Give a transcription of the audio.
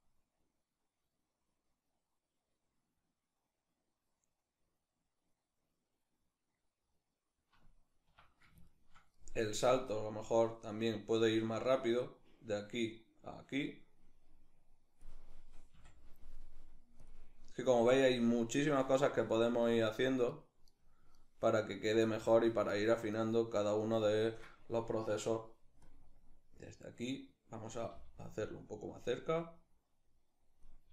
El salto a lo mejor también puede ir más rápido, de aquí a aquí. Es que como veis hay muchísimas cosas que podemos ir haciendo para que quede mejor y para ir afinando cada uno de los procesos. Desde aquí vamos a hacerlo un poco más cerca.